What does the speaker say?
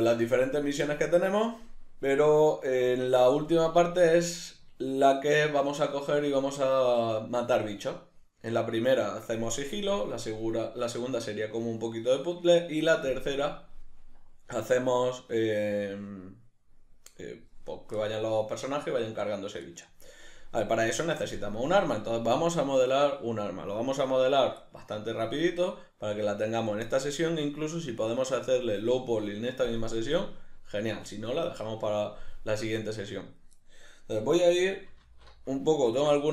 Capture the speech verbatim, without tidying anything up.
las diferentes misiones que tenemos, pero eh, la última parte es la que vamos a coger y vamos a matar bichos. En la primera hacemos sigilo, la, segura, la segunda sería como un poquito de puzzle y la tercera hacemos eh, eh, pues que vayan los personajes y vayan cargando ese bicho. A ver, para eso necesitamos un arma, entonces vamos a modelar un arma. Lo vamos a modelar bastante rapidito para que la tengamos en esta sesión e incluso si podemos hacerle low poly en esta misma sesión, genial, si no la dejamos para la siguiente sesión. Entonces voy a ir un poco, tengo algunas